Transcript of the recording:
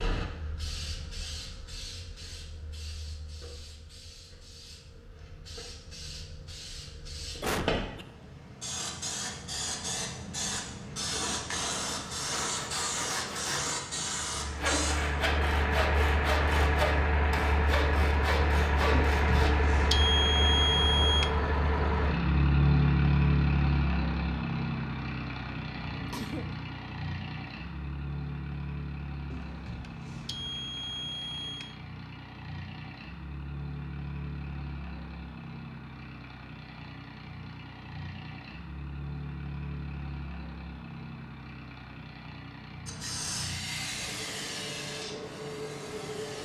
(no speech)